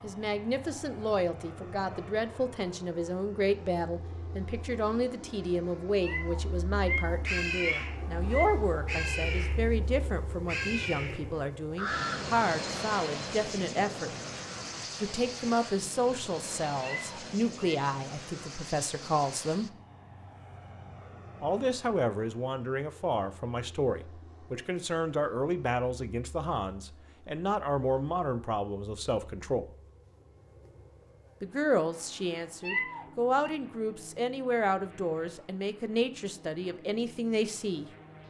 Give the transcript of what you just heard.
His magnificent loyalty forgot the dreadful tension of his own great battle and pictured only the tedium of waiting which it was my part to endure. Now your work, I said, is very different from what these young people are doing. Hard, solid, definite effort. You take them up as social cells, nuclei, I think the professor calls them. All this, however, is wandering afar from my story, which concerns our early battles against the Hans and not our more modern problems of self-control. The girls, she answered, go out in groups anywhere out of doors and make a nature study of anything they see.